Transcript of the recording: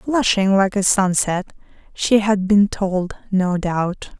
blushing like a sunset. She had been told, no doubt.